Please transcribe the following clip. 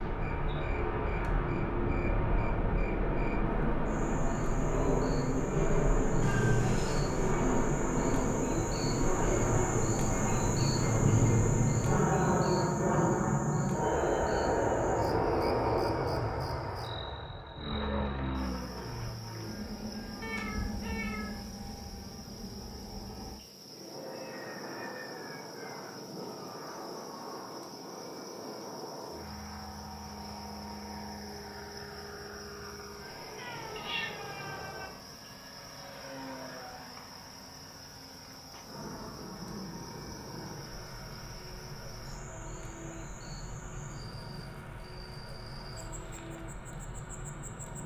(no speech)